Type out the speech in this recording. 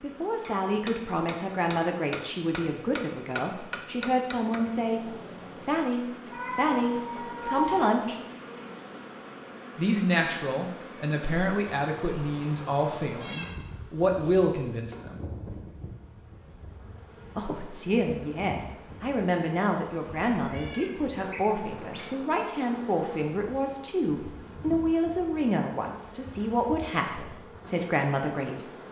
Before Sally could promise her grandmother Grape she would be a good little girl, she heard someone say, "Sally, Sally, come to lunch." These natural and apparently adequate means all failing, what will convince them? Oh, dear, yes. I remember now that your grandmother did put her forefinger, the right-hand forefinger it was too, in the wheel of the wringer once to see what would happen, said Grandmother Great.